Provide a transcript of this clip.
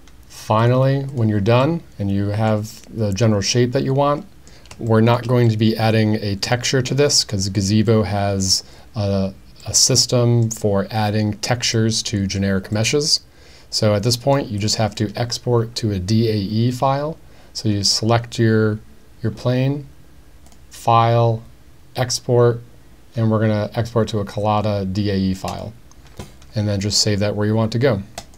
Finally, when you're done and you have the general shape that you want, we're not going to be adding a texture to this because Gazebo has a system for adding textures to generic meshes. So at this point, you just have to export to a DAE file. So you select your plane, File, Export, and we're going to export to a Collada DAE file. And then just save that where you want to go.